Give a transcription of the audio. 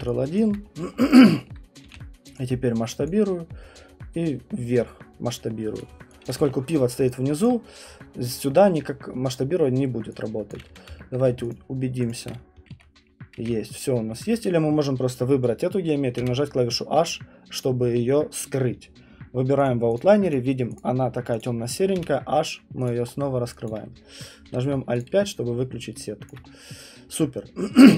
Ctrl-1. И теперь масштабирую. И вверх масштабирую. Поскольку пивот стоит внизу, сюда никак масштабирование не будет работать. Давайте убедимся. Есть. Все у нас есть. Или мы можем просто выбрать эту геометрию, нажать клавишу H, чтобы ее скрыть. Выбираем в аутлайнере, видим, она такая темно-серенькая, H, мы ее снова раскрываем. Нажмем Alt 5, чтобы выключить сетку. Супер.